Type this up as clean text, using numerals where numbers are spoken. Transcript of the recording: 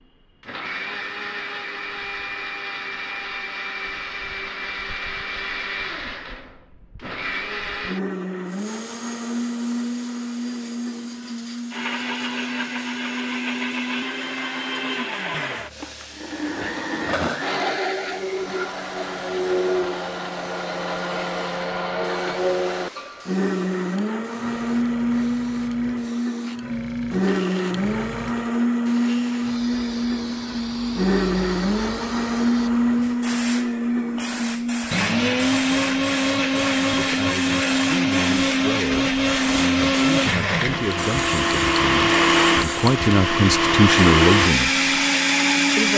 Quite enough constitutional laziness.